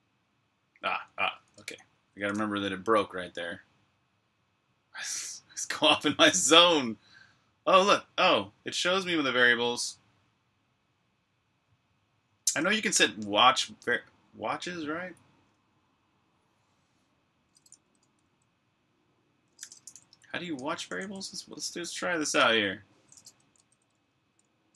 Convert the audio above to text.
Okay. I gotta remember that it broke right there. Let's go off in my zone. Oh, look. Oh, it shows me the variables. I know you can set watches, right? How do you watch variables? Let's try this out here.